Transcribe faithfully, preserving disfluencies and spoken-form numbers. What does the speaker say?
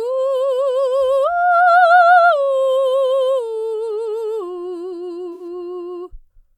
(no speech)